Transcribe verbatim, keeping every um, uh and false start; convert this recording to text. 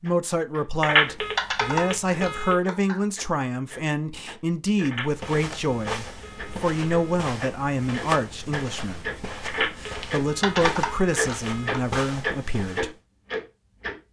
Mozart replied, "Yes, I have heard of England's triumph, and indeed with great joy, for you know well that I am an arch Englishman." The little book of criticism never appeared.